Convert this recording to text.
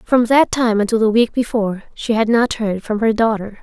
From that time until the week before, she had not heard from her daughter.